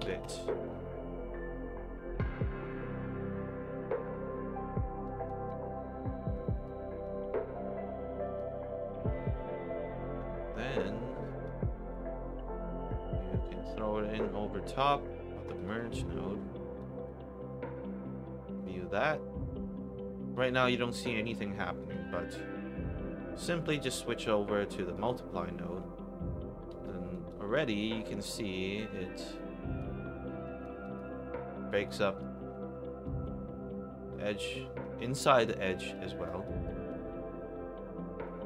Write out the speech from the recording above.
bit. Then you can throw it in over top of the merge node. View that. Right now you don't see anything happening, but simply just switch over to the multiply node. And already you can see it breaks up edge inside the edge as well.